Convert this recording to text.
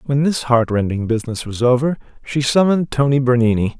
When this heart-rending business was over, she summoned Tony Bernini,